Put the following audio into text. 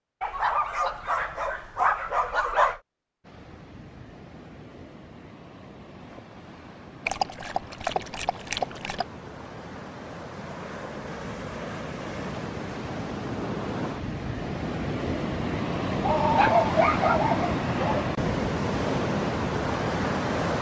(no speech)